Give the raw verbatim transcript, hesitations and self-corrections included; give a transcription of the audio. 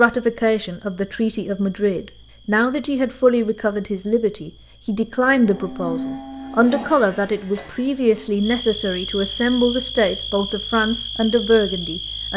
ratification of the Treaty of Madrid. Now that he had fully recovered his liberty, he declined the proposal, under colour that it was previously necessary to assemble the states both of France and of Burgundy,